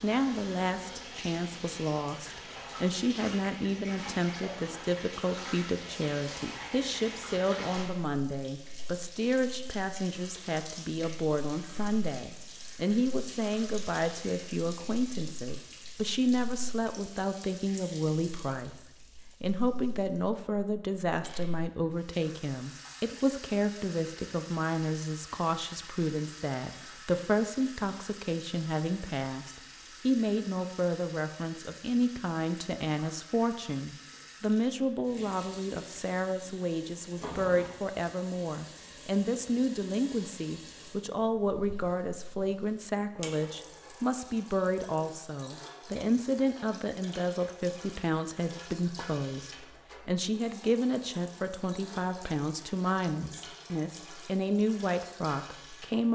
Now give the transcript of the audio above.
Now the last chance was lost, and she had not even attempted this difficult feat of charity. His ship sailed on the Monday, but steerage passengers had to be aboard on Sunday, and he was saying goodbye to a few acquaintances, but she never slept without thinking of Willie Price, and hoping that no further disaster might overtake him. It was characteristic of Meiners' cautious prudence that, the first intoxication having passed, he made no further reference of any kind to Anna's fortune. The miserable robbery of Sarah's wages was buried forevermore, and this new delinquency, which all would regard as flagrant sacrilege, must be buried also. The incident of the embezzled £50 had been closed, and she had given a check for £25 to Meiners, and a new white frock came